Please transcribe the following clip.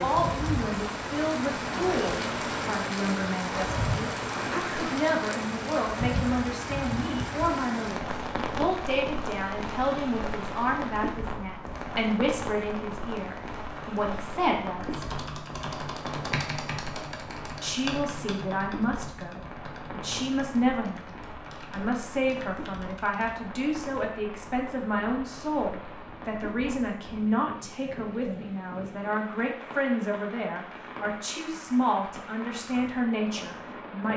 All England is filled with fools, cried the younger man desperately. I could never in the world make him understand me or my motives. He pulled David down and held him with his arm about his neck and whispered in his ear. And what he said was, "She will see that I must go, but she must never know. I must save her from it if I have to do so at the expense of my own soul. That the reason I cannot take her with me now is that our great friends over there are too small to understand her nature